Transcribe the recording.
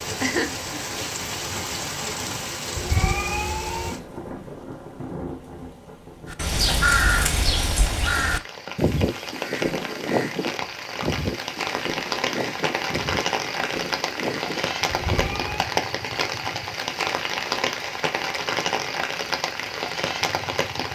(no speech)